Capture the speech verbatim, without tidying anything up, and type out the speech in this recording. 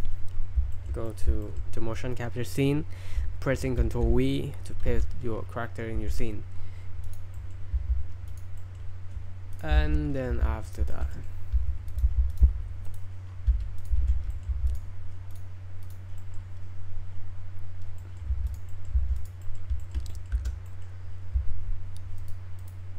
go to the motion capture scene, pressing Control V to paste your character in your scene. And then after that,